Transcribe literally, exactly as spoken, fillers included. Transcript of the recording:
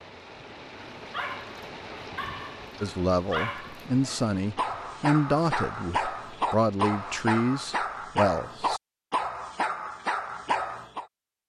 It is level and sunny and dotted with broad-leaved trees, well,